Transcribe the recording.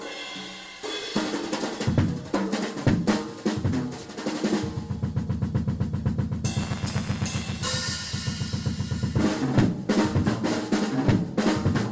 (no speech)